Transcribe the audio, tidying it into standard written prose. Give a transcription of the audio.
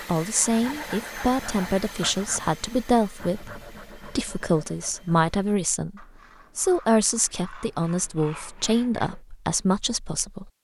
All the same, if bad-tempered officials had to be dealt with, difficulties might have arisen, so Ursus kept the honest wolf chained up as much as possible.